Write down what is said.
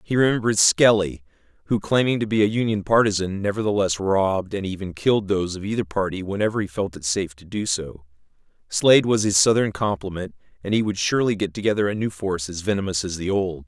He remembered Skelly, who, claiming to be a Union partisan, nevertheless robbed and even killed those of either party whenever he felt it safe to do so. Slade was his Southern complement, and he would surely get together a new force as venomous as the old.